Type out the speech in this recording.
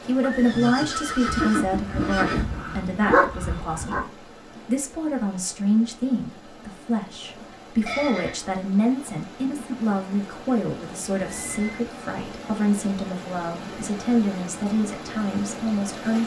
He would have been obliged to speak to Cosette and Gloria, and that was impossible. This bordered on a strange theme, the flesh, before which that immense and innocent love recoiled with a sort of sacred fright. A hovering symptom of love is a tenderness that is at times almost unconscious.